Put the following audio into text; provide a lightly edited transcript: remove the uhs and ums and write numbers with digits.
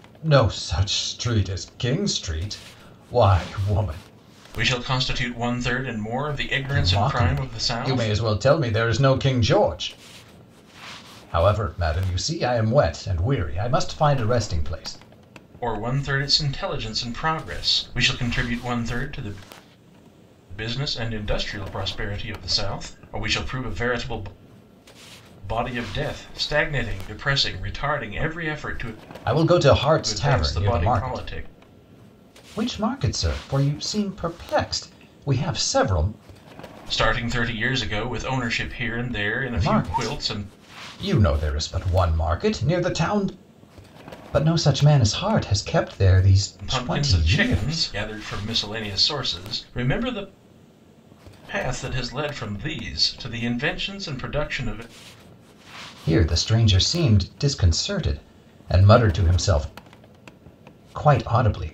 No such street as King Street. Why, woman. We shall constitute 1/3 and more of the ignorance and crime of the South? You may as well tell me there is no King George. However, madam, you see I am wet and weary. I must find a resting place. Or 1/3 its intelligence and progress. We shall contribute 1/3 to the business and industrial prosperity of the South, or we shall prove a veritable body of death, stagnating, depressing, retarding every effort to... I will go to Hart's Tavern near the market. Politic. Which market, sir? For you seem perplexed. We have several. Starting 30 years ago, with ownership here and there in a few quilts and... You know there is but one market, near the town... But no such man as Hart has kept there these 20 years. Chickens, gathered from miscellaneous sources. Remember the path that has led from these to the inventions and production of it. Here the stranger seemed disconcerted, and muttered to himself, quite audibly,